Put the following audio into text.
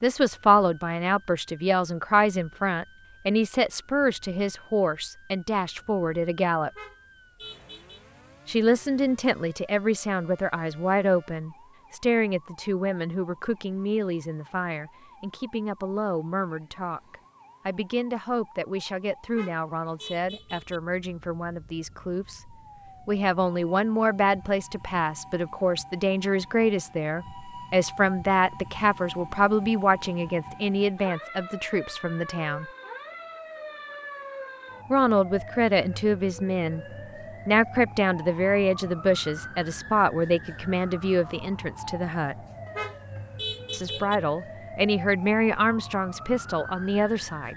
This was followed by an outburst of yells and cries in front, and he set spurs to his horse and dashed forward at a gallop. She listened intently to every sound with her eyes wide open, staring at the two women who were cooking mealies in the fire and keeping up a low, murmured talk. "I begin to hope that we shall get through now," Ronald said, after emerging from one of these kloofs. "We have only one more bad place to pass, but of course the danger is greatest there, as from that the Kaffirs will probably be watching against any advance of the troops from the town." Ronald, with Kreta and 2 of his men, now crept down to the very edge of the bushes at a spot where they could command a view of the entrance to the hut. His bridle, and he heard Mary Armstrong's pistol on the other side.